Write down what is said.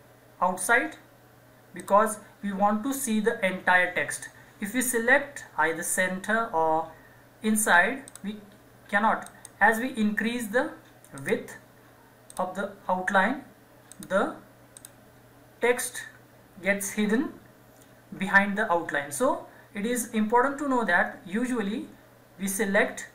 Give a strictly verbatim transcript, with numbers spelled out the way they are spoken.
outside because we want to see the entire text. If we select either center or inside, we cannot. As we increase the width of the outline, the text gets hidden behind the outline. So it is important to know that usually we select